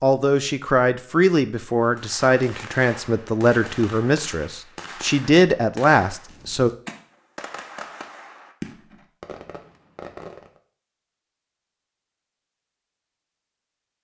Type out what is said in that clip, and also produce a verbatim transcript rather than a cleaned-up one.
although she cried freely before deciding to transmit the letter to her mistress. She did at last, so